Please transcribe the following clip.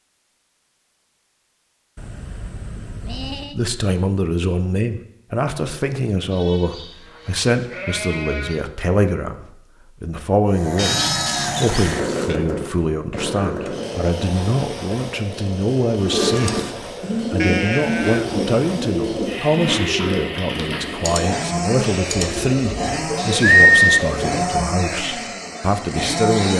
This time under his own name. And after thinking us all over, I sent Mr. Lindsay a telegram in the following words, hoping that he would fully understand. But I did not want him to know I was safe. I did not want the town to know. Thomas and Sheila got their quiet, and a little before 3, Mrs. Watson started into the house. I have to be still